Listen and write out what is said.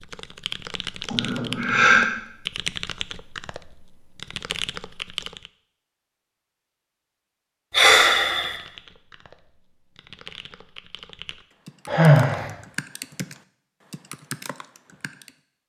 (no speech)